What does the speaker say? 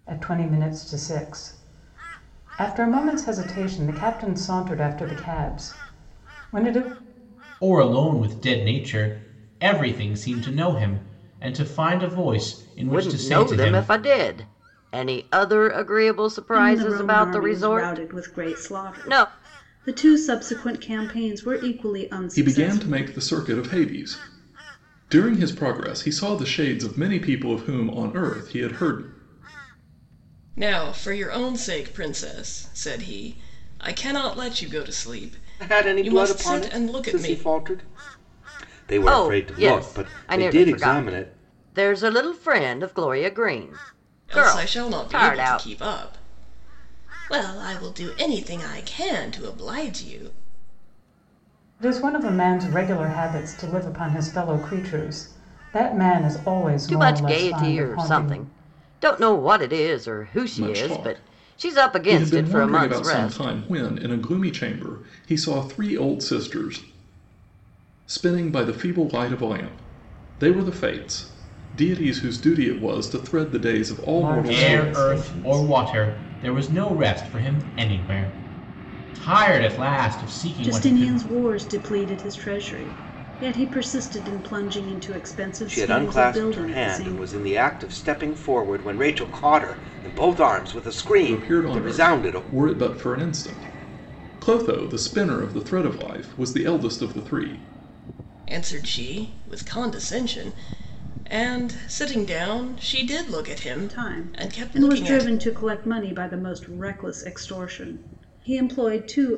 at 20 minutes to 6. After a moment's hesitation, the captain sauntered after the cabs. Or alone with dead nature, everything seemed to know him, and to find a voice in which to say to him... Wouldn't know them if I did. Any other agreeable surprises about the resort? Routed with great slaughter. No. The 2 subsequent campaigns were equally unsuccessful. He began to make the circuit of Hades. During his progress, he saw the shades of many people of whom on earth he had heard. Now, for your own sake, princess, said he, I cannot let you go to sleep. Had any blood upon it? And look at me. He faltered. They were afraid to look, but they did examine it. There's a little friend of Gloria Green. Else I shall not be able to keep up. Well, I will do anything I can to oblige you. It is one of a man's regular habits to live upon his fellow creatures. That man is always too much gaiety or something. Don't know what it is or who she is, but she's up against it for a month's rest. He had been wondering about some time when, in a gloomy chamber, he saw 3 old sisters spinning by the feeble light of a lamp. They were the Fates, deities whose duty it was to thread the days of all mortal souls. Air, earth, or water, there was no rest for him anywhere. Tired at last of seeking Justinian's wars depleted his treasury, yet he persisted in plunging into expensive schemes of building. She had unclasped her hand and was in the act of stepping forward when Rachel caught her in both arms with a scream that resounded. Were it but for an instant. Clotho, the spinner of the thread of life, was the eldest of the 3. Answered she, with condescension, and, sitting down, she did look at him, and kept looking at him. And was driven to collect money by the most reckless extortion. He employed 2